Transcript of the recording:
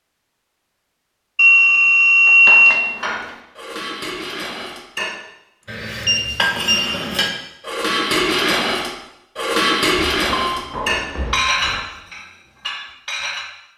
(no speech)